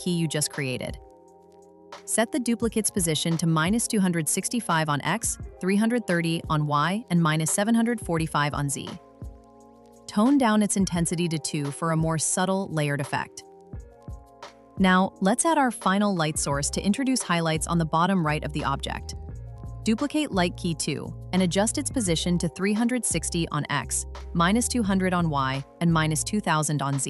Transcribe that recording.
key you just created. Set the duplicate's position to -265 on X, 330 on Y, and -745 on Z. Tone down its intensity to 2 for a more subtle, layered effect. Now, let's add our final light source to introduce highlights on the bottom right of the object. Duplicate Light Key 2 and adjust its position to 360 on X, -200 on Y, and -2000 on Z.